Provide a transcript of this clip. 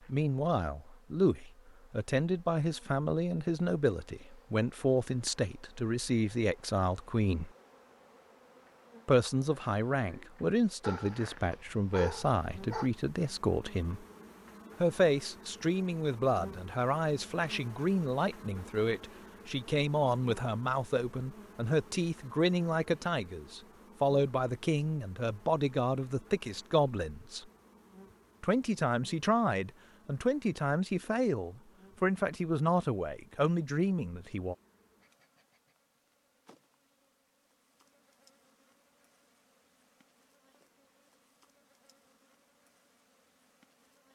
Meanwhile, Louis, attended by his family and his nobility, went forth in state to receive the exiled queen. Persons of high rank were instantly dispatched from Versailles to greet and escort him. Her face streaming with blood and her eyes flashing green lightning through it, she came on with her mouth open and her teeth grinning like a tiger's, followed by the king and her bodyguard of the thickest goblins. 20 times he tried, and 20 times he failed, for in fact he was not awake, only dreaming that he was.